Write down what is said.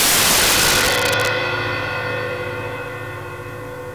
(no speech)